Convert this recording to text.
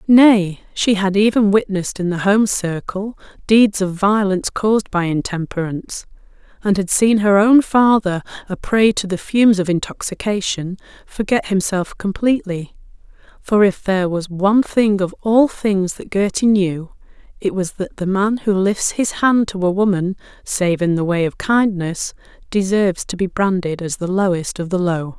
Nay, she had even witnessed in the home circle deeds of violence caused by intemperance, and had seen her own father, a prey to the fumes of intoxication, forget himself completely. For if there was one thing of all things that Gertie knew, it was that the man who lifts his hand to a woman, save in the way of kindness, deserves to be branded as the lowest of the low.